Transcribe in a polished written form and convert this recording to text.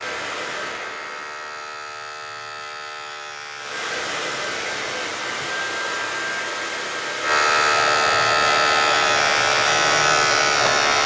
(no speech)